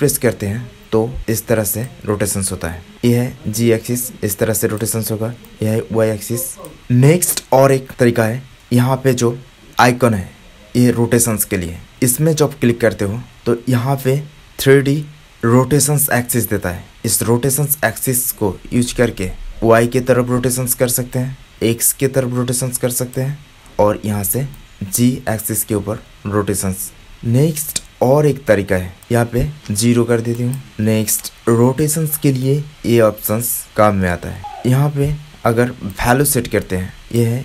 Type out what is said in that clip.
Press करते हैं तो इस तरह से रोटेशंस होता है। यह जी एक्सिस इस तरह से रोटेशंस होगा, यह वाई एक्सिस। नेक्स्ट और एक तरीका है, यहाँ पे जो आइकन है ये रोटेशंस के लिए, इसमें जब क्लिक करते हो तो यहाँ पे 3D रोटेशंस एक्सिस देता है। इस रोटेशंस एक्सिस को यूज करके वाई की तरफ रोटेशंस कर सकते हैं, एक्स की तरफ रोटेशंस कर सकते हैं और यहाँ से जी एक्सिस के ऊपर रोटेशंस। नेक्स्ट और एक तरीका है, यहाँ पे 0 कर देती हूँ। नेक्स्ट रोटेशंस के लिए ये ऑप्शंस काम में आता है। यहाँ पे अगर वैल्यू सेट करते हैं, ये है